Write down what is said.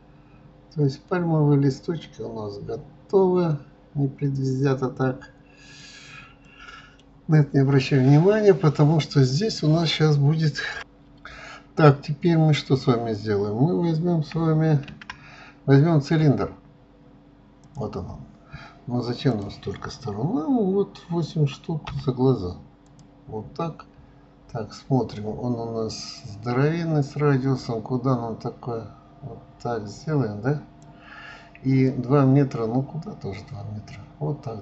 То есть пальмовые листочки у нас готовы, непредвзято так. На это не обращаем внимания, потому что здесь у нас сейчас будет... Так, теперь мы что с вами сделаем? Мы возьмем цилиндр. Вот он. Но зачем нам столько сторон? Ну, вот 8 штук за глаза. Вот так. Так, смотрим. Он у нас здоровенный с радиусом. Куда нам такое? Вот так сделаем, да? И 2 метра. Ну, куда тоже 2 метра? Вот так.